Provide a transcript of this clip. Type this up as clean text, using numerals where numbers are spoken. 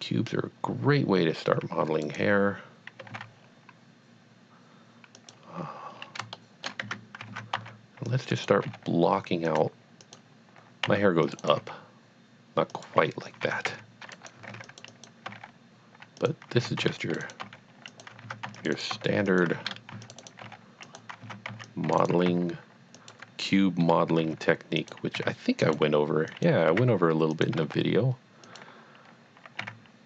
Cubes are a great way to start modeling hair. Let's just start blocking out. My hair goes up, not quite like that. But this is just your standard modeling, cube modeling technique, which I think I went over. Yeah, I went over a little bit in a video.